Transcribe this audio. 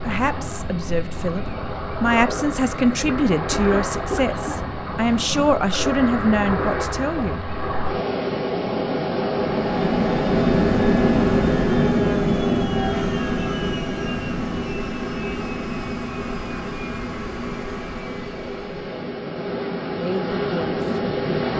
Perhaps, observed Philip, my absence has contributed to your success. I am sure I shouldn't have known what to tell you.